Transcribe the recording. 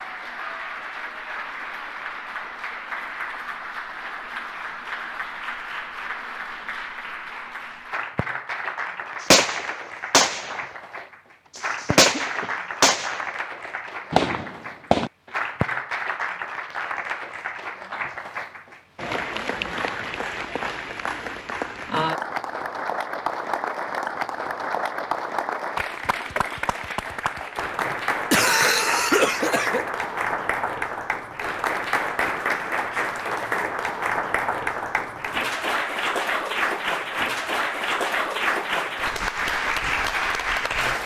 (no speech)